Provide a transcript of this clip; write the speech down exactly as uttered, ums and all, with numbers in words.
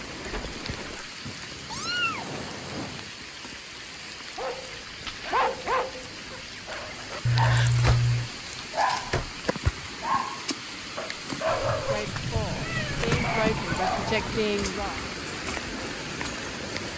Grade four. Being broken by projecting rocks.